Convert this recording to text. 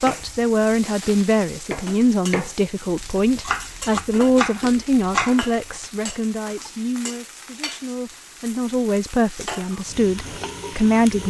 but there were and had been various opinions on this difficult point, as the laws of hunting are complex, recondite, numerous, traditional, and not always perfectly understood. Commanded